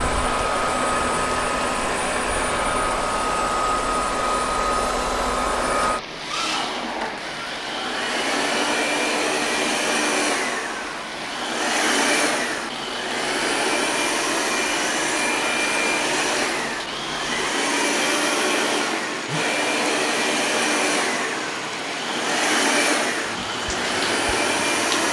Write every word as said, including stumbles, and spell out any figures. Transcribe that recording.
(no speech)